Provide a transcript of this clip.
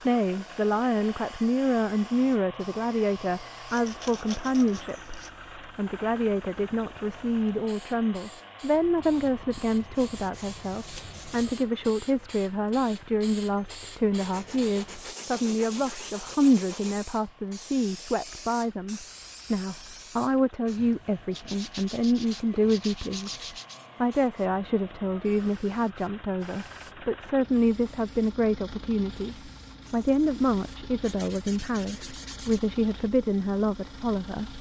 Nay, the lion crept nearer and nearer to the gladiator, as for companionship, and the gladiator did not recede or tremble. Then Madame Goesler began to talk about herself, and to give a short history of her life during the last 2½ years. Suddenly a rush of hundreds in their path to the sea swept by them. "Now, I will tell you everything, and then you can do as you please. I dare say I should have told you even if he had jumped over, but certainly this has been a great opportunity. By the end of March Isabel was in Paris, whither she had forbidden her lover to follow her.